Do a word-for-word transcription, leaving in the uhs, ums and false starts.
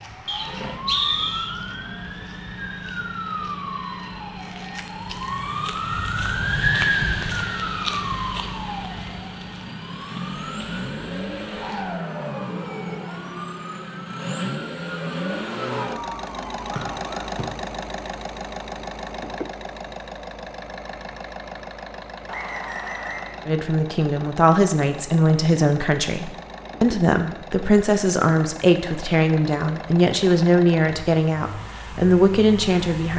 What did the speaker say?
From the kingdom with all his knights and went to his own country. And to them, the princess's arms ached with tearing them down, and yet she was no nearer to getting out, and the wicked enchanter behind